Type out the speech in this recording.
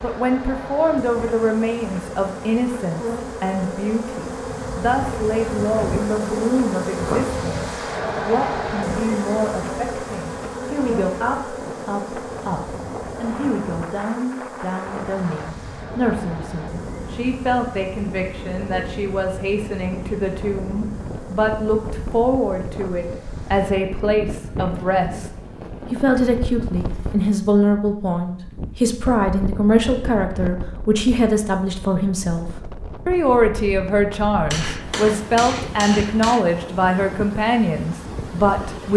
but when performed over the remains of innocence and beauty, thus laid low in the bloom of existence, what can be more affecting? Here we go up, up, up, and here we go down, down their knees. Nurse. She felt a conviction that she was hastening to the tomb, but looked forward to it as a place of rest. He felt it acutely in his vulnerable point, his pride in the commercial character which he had established for himself. The superiority of her charms was felt and acknowledged by her companions, but